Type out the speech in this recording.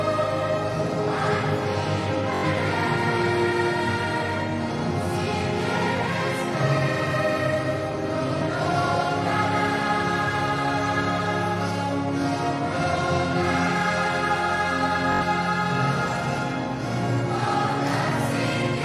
(no speech)